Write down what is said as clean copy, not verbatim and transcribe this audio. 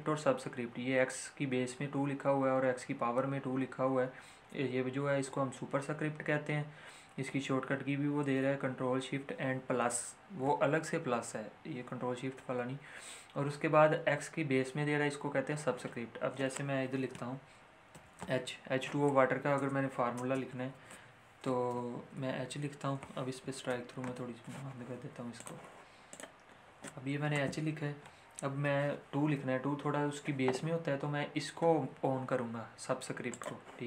और सबस्क्रिप्ट, ये x की बेस में 2 लिखा हुआ है और x की पावर में 2 लिखा हुआ है, ये जो है इसको हम सुपरस्क्रिप्ट कहते हैं। इसकी शॉर्टकट की भी वो दे रहा है कंट्रोल शिफ्ट एंड प्लस, वो अलग से प्लस है, ये कंट्रोल शिफ्ट वाला नहीं। और उसके बाद x की बेस में दे रहा है, इसको कहते हैं सबस्क्रिप्ट। अब जैसे मैं इधर लिखता हूँ H2O वाटर का अगर मैंने फार्मूला लिखना है तो मैं H लिखता हूँ। अब इस पे स्ट्राइक थ्रू मैं थोड़ी सी बंद कर देता हूँ इसको। अब ये मैंने H लिखा है, अब मैं 2 लिखना है, 2 थोड़ा उसकी बेस में होता है तो मैं इसको ऑन करूँगा सबस्क्रिप्ट को, ठीक।